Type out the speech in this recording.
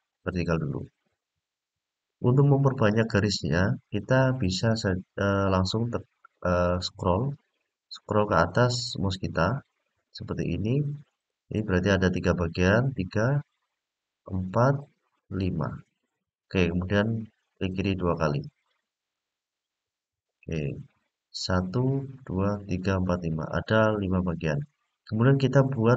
vertikal dulu. Untuk memperbanyak garisnya, kita bisa langsung scroll ke atas mouse kita seperti ini. Ini berarti ada 3 bagian, 3, 4, 5. Oke, kemudian klik kiri 2 kali. Oke, 1, 2, 3, 4, 5. Ada 5 bagian. Kemudian kita buat